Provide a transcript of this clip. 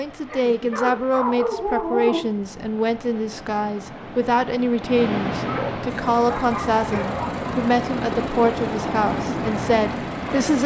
The following day Genzaburô made his preparations and went in disguise, without any retainers, to call upon Sazen, who met him at the porch of his house, and said, "This is